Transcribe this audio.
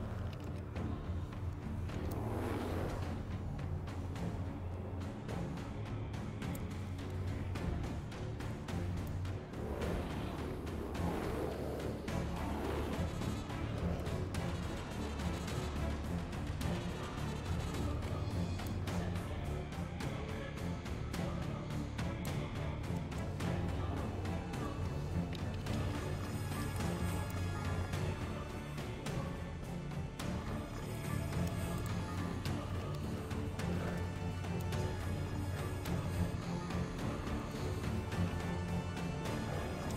(no speech)